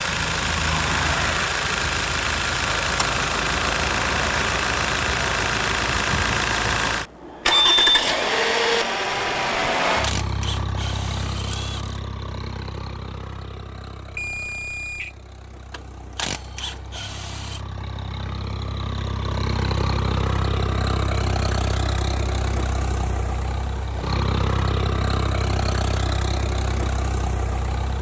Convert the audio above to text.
(no speech)